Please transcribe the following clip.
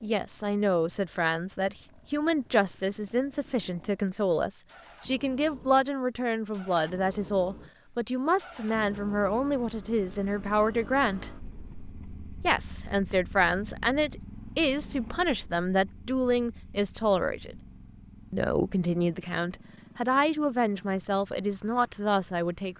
"Yes, I know," said Franz, "that human justice is insufficient to console us. She can give blood in return for blood, that is all. But you must demand from her only what it is in her power to grant." "Yes," answered Franz, "and it is to punish them that dueling is tolerated." "No," continued the count, "had I to avenge myself, it is not thus I would take